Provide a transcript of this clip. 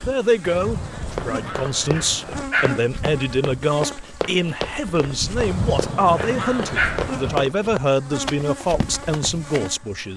There they go, cried Constance, and then added in a gasp, in heaven's name, what are they hunting? That I've ever heard there's been a fox and some gorse bushes.